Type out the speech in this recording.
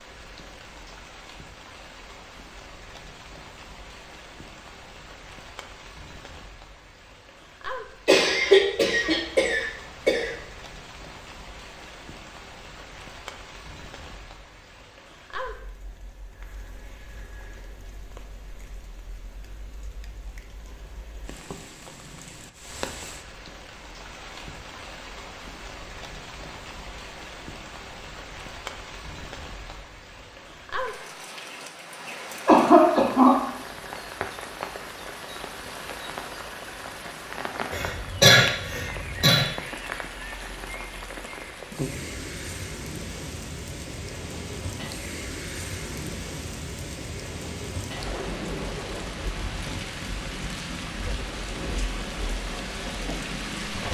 (no speech)